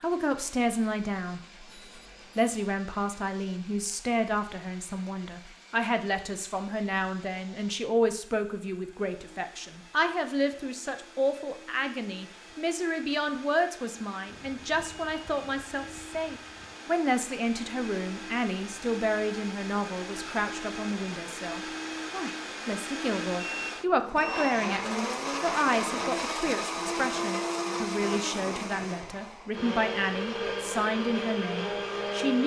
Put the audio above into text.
I will go upstairs and lie down. Leslie ran past Eileen, who stared after her in some wonder. I had letters from her now and then, and she always spoke of you with great affection. I have lived through such awful agony. Misery beyond words was mine, and just when I thought myself safe. When Leslie entered her room, Annie, still buried in her novel, was crouched up on the windowsill. Why, Leslie Gilroy, you are quite glaring at me. Your eyes have got the queerest expression. I really showed her that letter, written by Annie, signed in her name. She knew